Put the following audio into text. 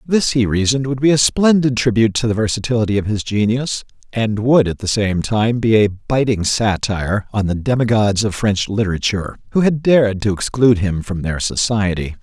This, he reasoned, would be a splendid tribute to the versatility of his genius, and would at the same time be a biting satire on the demigods of French literature, who had dared to exclude him from their society.